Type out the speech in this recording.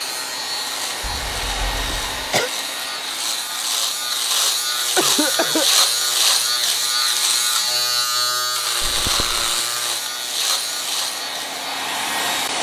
(no speech)